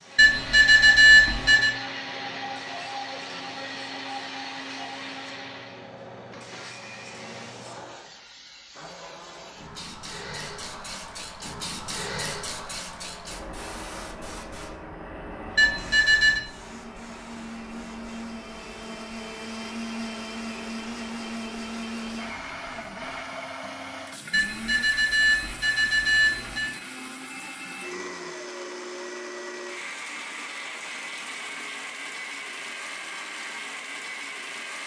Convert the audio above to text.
(no speech)